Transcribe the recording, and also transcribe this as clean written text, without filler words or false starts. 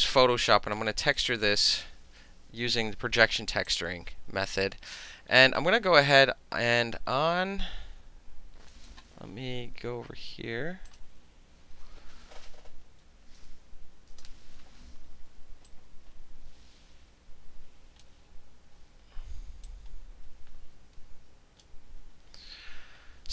Photoshop, and I'm going to texture this using the projection texturing method. And I'm going to go ahead and let me go over here.